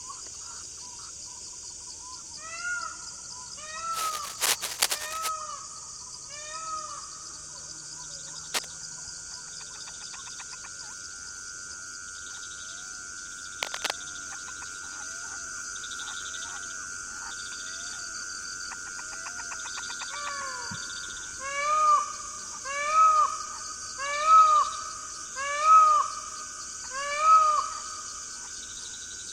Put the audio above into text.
(no speech)